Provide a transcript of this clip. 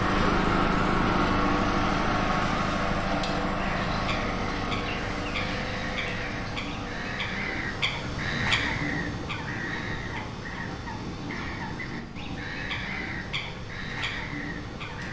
(no speech)